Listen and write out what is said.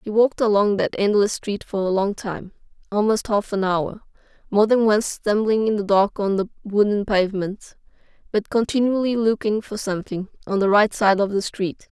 He walked along that endless street for a long time, almost half an hour, more than once stumbling in the dark on the wooden pavement, but continually looking for something on the right side of the street.